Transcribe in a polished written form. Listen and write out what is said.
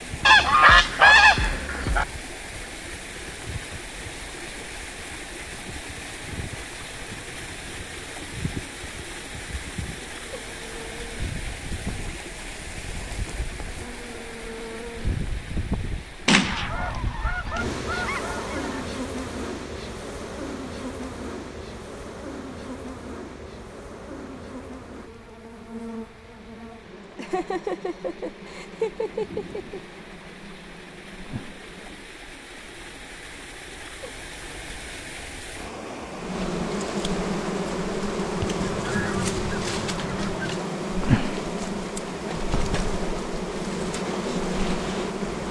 (no speech)